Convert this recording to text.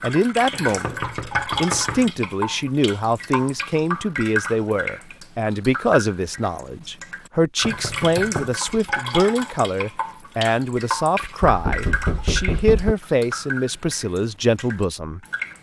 And in that moment, instinctively she knew how things came to be as they were. And because of this knowledge, her cheeks flamed with a swift burning color, and with a soft cry, she hid her face in Miss Priscilla's gentle bosom.